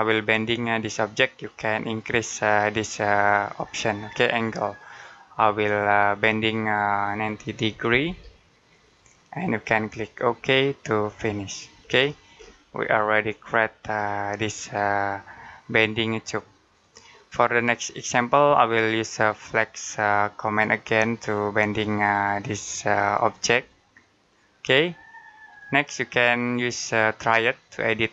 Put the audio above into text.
while bending this object, you can increase this option. Okay, angle. I will bending 90 degree, and you can click OK to finish. Okay, we already create this bending tube. For the next example, I will use a flex command again to bending this object. Okay, next you can use Triad to edit